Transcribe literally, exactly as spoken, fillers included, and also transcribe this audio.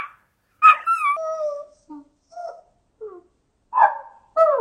(no speech)